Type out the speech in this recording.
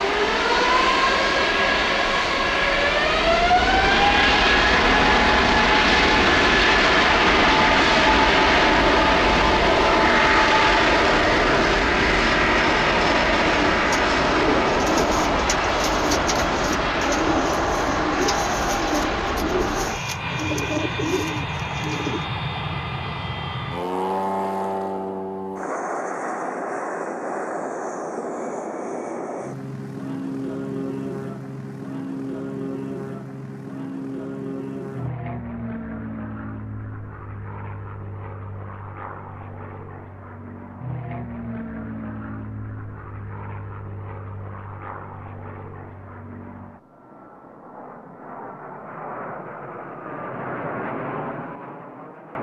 (no speech)